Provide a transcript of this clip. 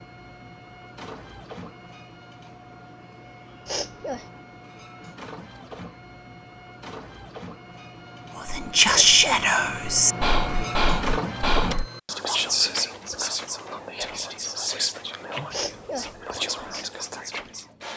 More than just shadows.